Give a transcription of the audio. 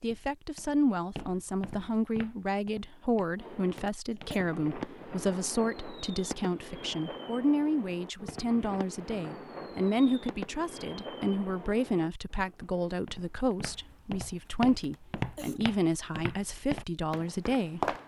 The effect of sudden wealth on some of the hungry, ragged horde who infested Caribou was of a sort to discount fiction. Ordinary wage was $10 a day, and men who could be trusted and who were brave enough to pack the gold out to the coast received $20, and even as high as $50 a day.